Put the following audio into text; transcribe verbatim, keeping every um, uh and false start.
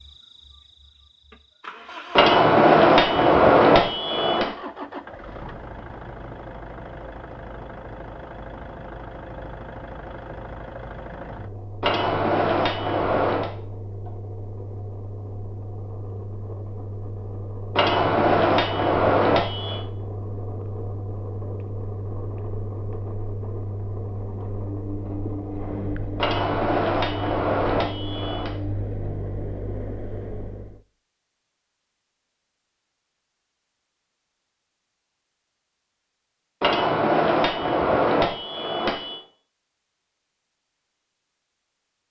(no speech)